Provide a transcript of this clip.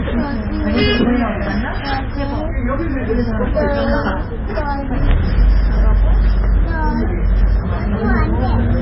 (no speech)